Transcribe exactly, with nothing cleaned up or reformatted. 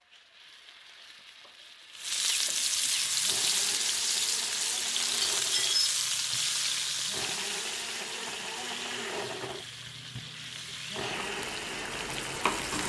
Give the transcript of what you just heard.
(no speech)